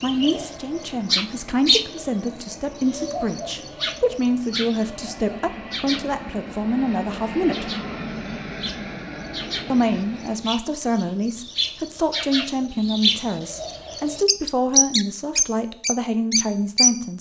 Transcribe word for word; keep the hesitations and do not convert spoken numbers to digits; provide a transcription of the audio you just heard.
My niece, Jane Champion, has kindly consented to step into the bridge, which means that you'll have to step up onto that platform in another half minute." Romain, as master of ceremonies, had sought Jane Champion on the terrace, and stood before her in the soft light of the hanging Chinese lanterns.